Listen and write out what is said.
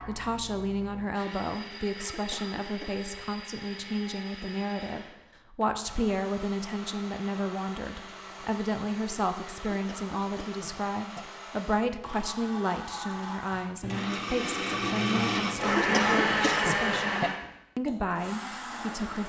Natasha leaning on her elbow, the expression of her face constantly changing with the narrative, watched Pierre with an attention that never wandered, evidently herself experiencing all that he described. A bright, questioning light shone in her eyes, and on her face was a friendly and strangely girlish expression. Goodbye, he took her